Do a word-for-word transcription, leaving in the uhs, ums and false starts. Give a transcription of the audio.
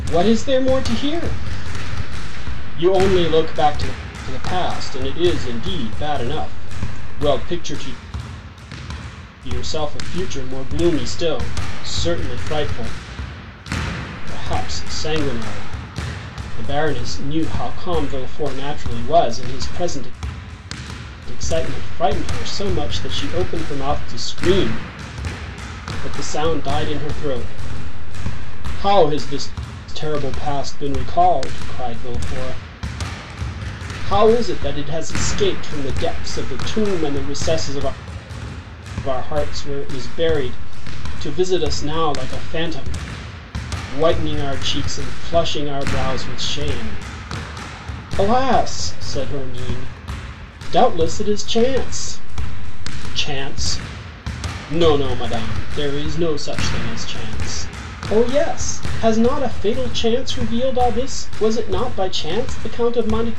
What is there more to hear? You only look back to, to the past, and it is indeed bad enough. Well, picture to yourself a future more gloomy still, certainly frightful, perhaps sanguinary. The Baroness knew how calm Villefort naturally was, and his present excitement frightened her so much that she opened her mouth to scream, but the sound died in her throat. "How has this terrible past been recalled?" cried Villefort. "How is it that it has escaped from the depths of the tomb and the recesses of our, of our hearts where it was buried, to visit us now like a phantom, whitening our cheeks and flushing our brows with shame?" "Alas!" said Hermine, "doubtless it is chance." "Chance? No, no, madame, there is no such thing as chance." "Oh yes, has not a fatal chance revealed all this? Was it not by chance the Count of Monte